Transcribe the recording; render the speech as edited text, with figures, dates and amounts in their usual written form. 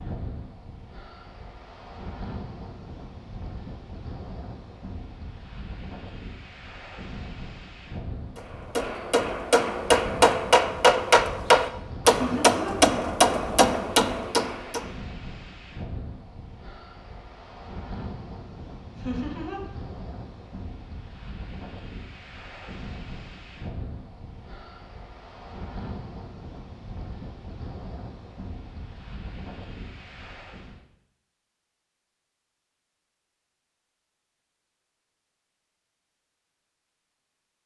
(no speech)